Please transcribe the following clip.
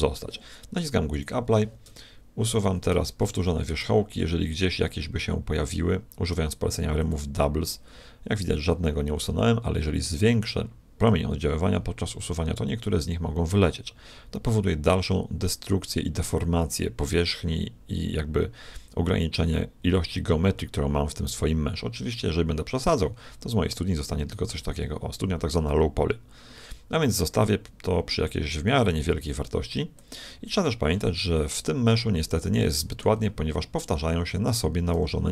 zostać. Naciskam guzik Apply. Usuwam teraz powtórzone wierzchołki, jeżeli gdzieś jakieś by się pojawiły, używając polecenia Remove Doubles. Jak widać, żadnego nie usunąłem, ale jeżeli zwiększę promień oddziaływania podczas usuwania, to niektóre z nich mogą wylecieć. To powoduje dalszą destrukcję i deformację powierzchni i jakby ograniczenie ilości geometrii, którą mam w tym swoim mesh. Oczywiście, jeżeli będę przesadzał, to z mojej studni zostanie tylko coś takiego, studnia tak zwana low poly. A więc zostawię to przy jakiejś w miarę niewielkiej wartości. I trzeba też pamiętać, że w tym meshu niestety nie jest zbyt ładnie, ponieważ powtarzają się na sobie nałożone